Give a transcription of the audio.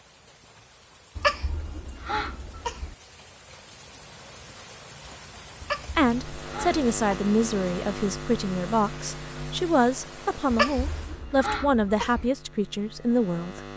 And, setting aside the misery of his quitting their box, she was, upon the whole, left one of the happiest creatures in the world.